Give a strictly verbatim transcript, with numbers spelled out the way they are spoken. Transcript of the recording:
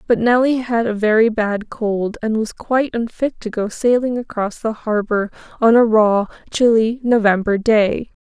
But Nellie had a very bad cold and was quite unfit to go sailing across the harbour on a raw, chilly November day.